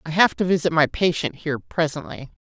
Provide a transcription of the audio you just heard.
I have to visit my patient here presently.